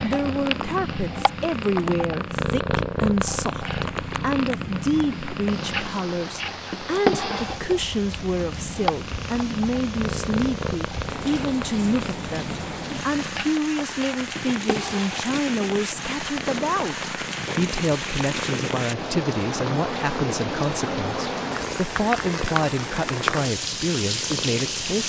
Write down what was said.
There were carpets everywhere, thick and soft, and of deep rich colors, and the cushions were of silk, and made you sleepy even to look at them, and curious little figures in china were scattered about. Detailed connections of our activities and what happens in consequence. The thought implied in cut-and-try experience is made explicit.